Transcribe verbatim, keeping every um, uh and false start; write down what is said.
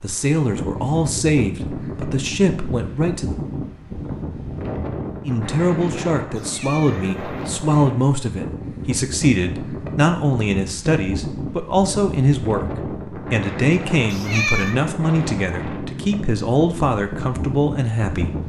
The sailors were all saved, but the ship went right to them. A terrible shark that swallowed me swallowed most of it. He succeeded, not only in his studies, but also in his work. And a day came when he put enough money together to keep his old father comfortable and happy.